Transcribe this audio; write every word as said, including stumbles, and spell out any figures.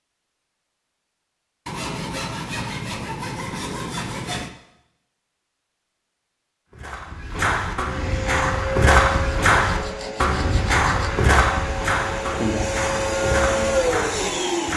(no speech)